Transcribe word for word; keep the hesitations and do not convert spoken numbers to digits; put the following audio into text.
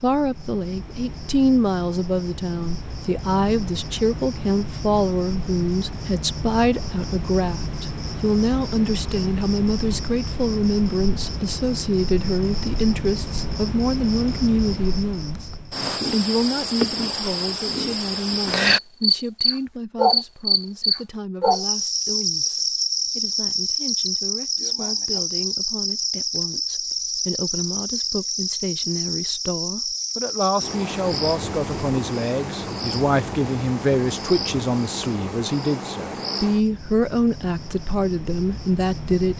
Far up the lake, eighteen miles above the town, the eye of this cheerful camp follower of Boone's had spied out a graft. You will now understand how my mother's grateful remembrance associated her with the interests of more than one community of nuns. And you will not need to be told what she had in mind when she obtained my father's promise at the time of her last illness. It is that intention to erect a small building upon it at once, and open a modest book and stationery store. But at last Michel Voss got upon his legs, his wife giving him various twitches on the sleeve as he did so. Be her own act that parted them, and that did it